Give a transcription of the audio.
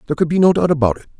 There could be no doubt about it.